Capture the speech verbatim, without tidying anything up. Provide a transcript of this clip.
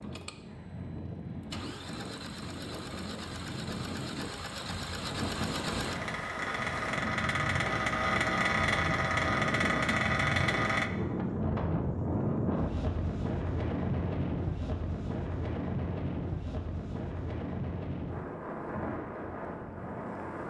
(no speech)